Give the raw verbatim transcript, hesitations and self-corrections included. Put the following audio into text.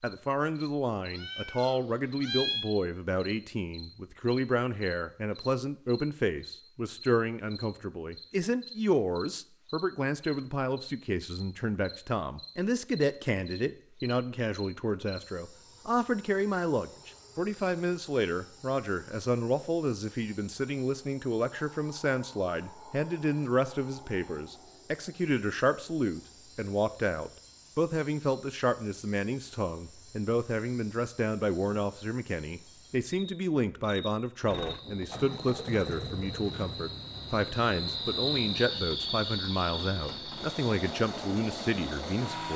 At the far end of the line, a tall, ruggedly built boy of about eighteen, with curly brown hair and a pleasant, open face, was stirring uncomfortably. "Isn't yours?" Herbert glanced over the pile of suitcases and turned back to Tom. "And this cadet candidate," he nodded casually towards Astro, "offered to carry my luggage." Forty-five minutes later, Roger, as unruffled as if he'd been sitting listening to a lecture from a sandslide, handed in the rest of his papers, executed a sharp salute, and walked out. Both having felt the sharpness of Manning's tongue, and both having been dressed down by Warrant Officer McKenny, they seemed to be linked by a bond of trouble, and they stood close together for mutual comfort. Five times, but only in jet boats five hundred miles out. Nothing like a jump to Luna City or Venusport.